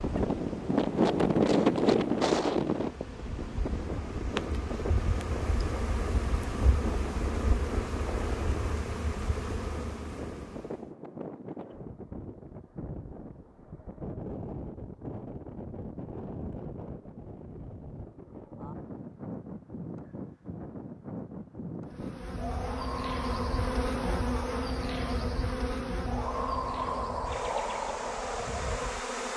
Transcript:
(no speech)